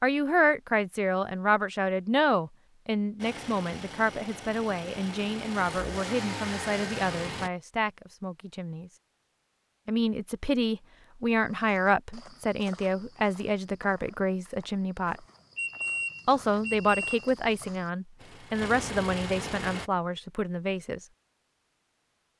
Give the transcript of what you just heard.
"Are you hurt?" cried Cyril, and Robert shouted, "No!" And next moment the carpet had sped away, and Jane and Robert were hidden from the sight of the others by a stack of smoky chimneys. "I mean, it's a pity we aren't higher up," said Anthea, as the edge of the carpet grazed a chimney pot. Also, they bought a cake with icing on, and the rest of the money they spent on flowers to put in the vases.